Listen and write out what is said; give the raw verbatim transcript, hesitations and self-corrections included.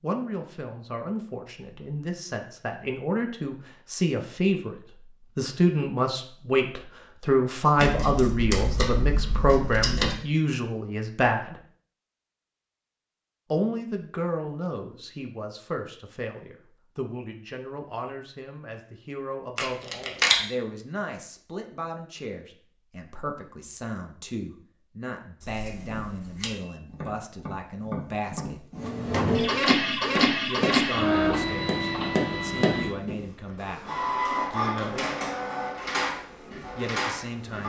One-reel films are unfortunate in this sense that in order to see a favorite, the student must wait through five other reels of a mixed program that usually is bad. Only the girl knows he was first a failure. The wounded general honors him as the hero above all. There was nice split-bottom chairs, and perfectly sound, too. Not bagged down in the middle and busted like an old basket. Get that scar downstairs. Seeing you, I made him come back. Do you remember? Yet at the same time,